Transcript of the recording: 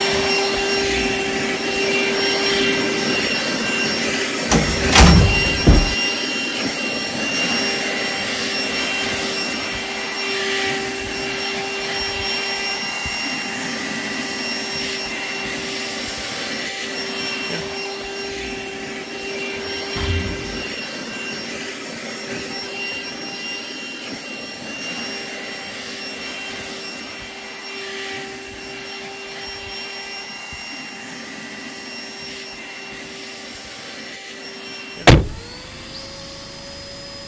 (no speech)